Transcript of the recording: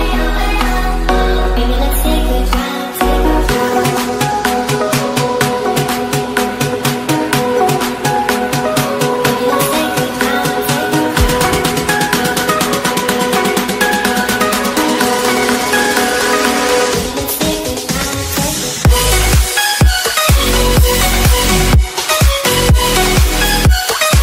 (no speech)